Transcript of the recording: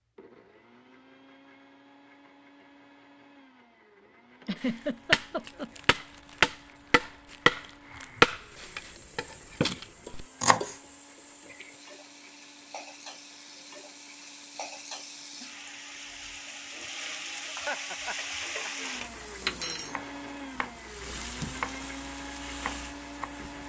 (no speech)